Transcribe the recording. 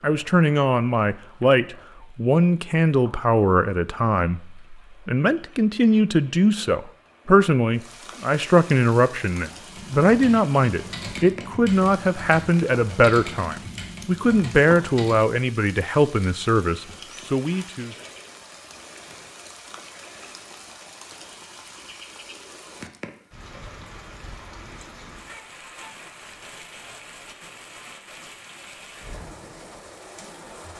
I was turning on my light 1 candle power at a time, and meant to continue to do so. Personally, I struck an interruption, but I did not mind it. It could not have happened at a better time. We couldn't bear to allow anybody to help in this service, so we too...